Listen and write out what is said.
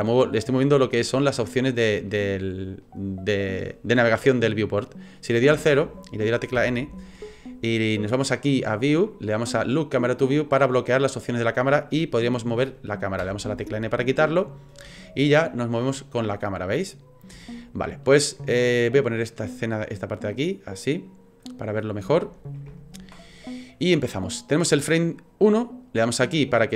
Le estoy moviendo lo que son las opciones de navegación del viewport. Si le di al 0 y le di la tecla N y nos vamos aquí a View, le damos a Look Camera to View para bloquear las opciones de la cámara y podríamos mover la cámara. Le damos a la tecla N para quitarlo y ya nos movemos con la cámara, ¿veis? Vale, pues voy a poner esta parte de aquí, así, para verlo mejor. Y empezamos. Tenemos el frame 1, le damos aquí para que